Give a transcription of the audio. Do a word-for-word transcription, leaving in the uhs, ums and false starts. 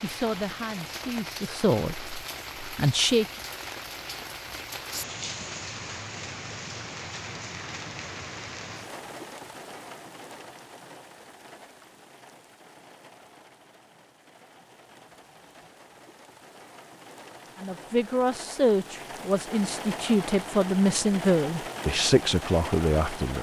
He saw the hand seize the sword and shake. And a vigorous search was instituted for the missing girl. It's six o'clock in the afternoon.